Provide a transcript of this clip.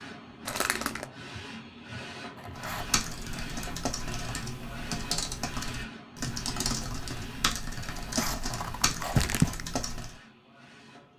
(no speech)